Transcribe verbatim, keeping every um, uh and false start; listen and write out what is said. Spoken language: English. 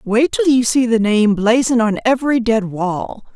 Wait till you see the name blazoned on every dead wall.